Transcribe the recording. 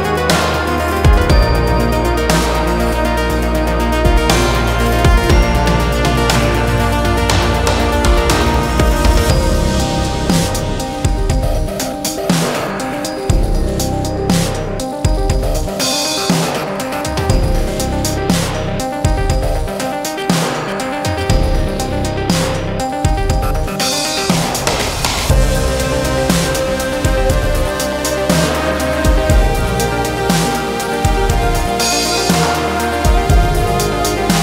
(no speech)